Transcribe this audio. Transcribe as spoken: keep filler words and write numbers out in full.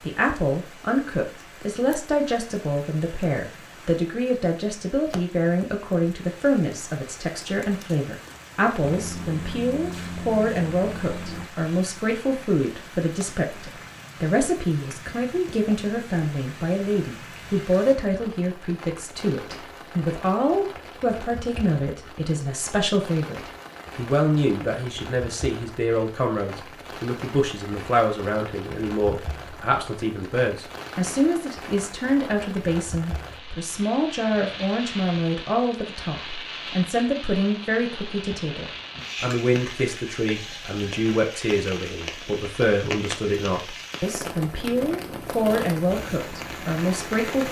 The apple, uncooked, is less digestible than the pear, the degree of digestibility varying according to the firmness of its texture and flavor. Apples, when peeled, cored, and well cooked, are a most grateful food for the dyspeptic. The recipe was kindly given to her family by a lady who bore the title here prefixed to it, and with all who have partaken of it, it is an especial favourite. He well knew that he should never see his dear old comrades, the little bushes and the flowers around him any more, perhaps not even the birds. As soon as it is turned out of the basin, put a small jar of orange marmalade all over the top, and send the pudding very quickly to table. And the wind kissed the tree, and the dew wept tears over him, but the fir understood it not. This, when peeled, cored, and well cooked, are a most grateful